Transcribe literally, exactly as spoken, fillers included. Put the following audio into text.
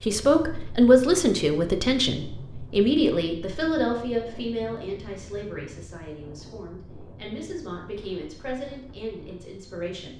He spoke and was listened to with attention. Immediately, the Philadelphia Female Anti-Slavery Society was formed, and Missus Mott became its president and its inspiration.